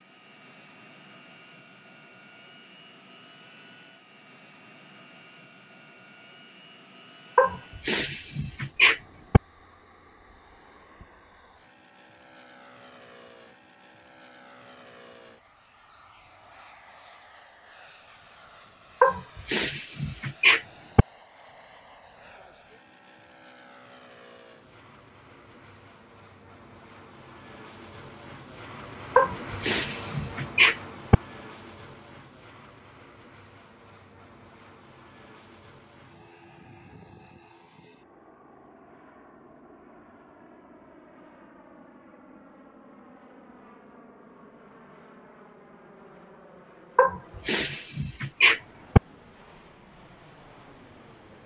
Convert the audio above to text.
(no speech)